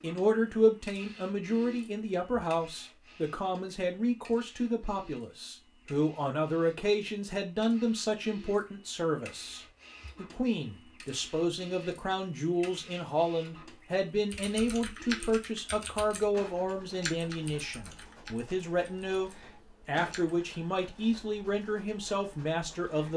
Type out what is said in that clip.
In order to obtain a majority in the upper house, the Commons had recourse to the populace, who on other occasions had done them such important service. The Queen, disposing of the crown jewels in Holland, had been enabled to purchase a cargo of arms and ammunition, with his retinue, after which he might easily render himself master of the